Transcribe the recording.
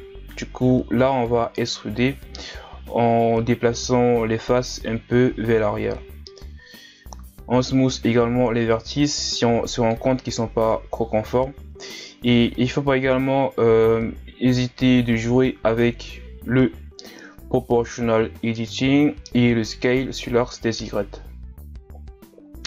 Du coup, là, on va extruder en déplaçant les faces un peu vers l'arrière. On smooth également les vertices si on se rend compte qu'ils sont pas trop conformes. Et il faut pas également hésiter de jouer avec le proportional editing et le scale sur l'axe des Y.